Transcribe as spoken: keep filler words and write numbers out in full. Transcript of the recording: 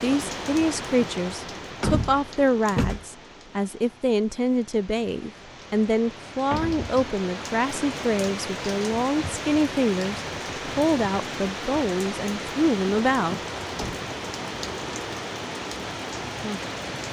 These hideous creatures took off their rags as if they intended to bathe, and then clawing open the grassy graves with their long skinny fingers, pulled out the bones and threw them about.